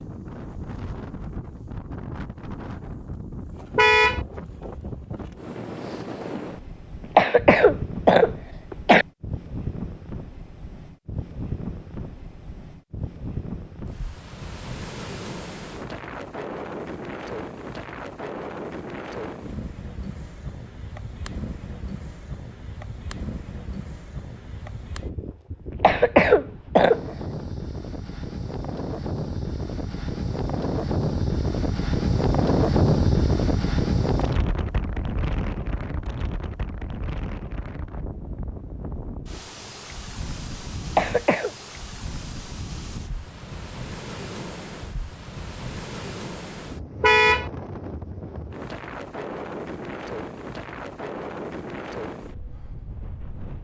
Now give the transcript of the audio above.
(no speech)